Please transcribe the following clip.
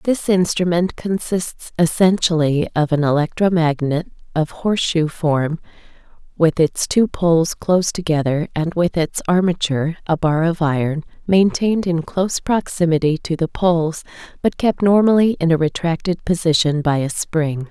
This instrument consists essentially of an electromagnet of horseshoe form, with its two poles close together and with its armature, a bar of iron, maintained in close proximity to the poles, but kept normally in a retracted position by a spring.